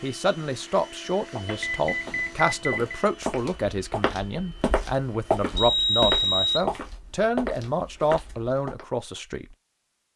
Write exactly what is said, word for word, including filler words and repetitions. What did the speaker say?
He suddenly stopped short in his talk, cast a reproachful look at his companion, and with an abrupt nod to myself, turned and marched off alone across the street.